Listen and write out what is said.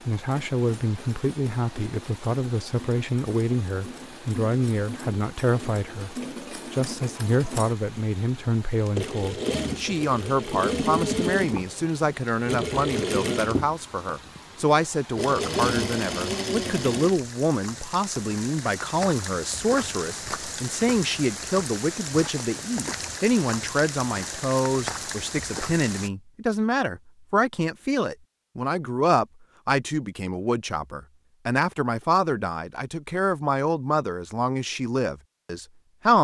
Natasha would have been completely happy if the thought of the separation awaiting her and drawing near had not terrified her, just as the mere thought of it made him turn pale and cold. She, on her part, promised to marry me as soon as I could earn enough money to build a better house for her. So I set to work harder than ever. What could the little woman possibly mean by calling her a sorceress and saying she had killed the Wicked Witch of the East? If anyone treads on my toes or sticks a pin into me, it doesn't matter, for I can't feel it. When I grew up, I too became a woodchopper. And after my father died, I took care of my old mother as long as she lived.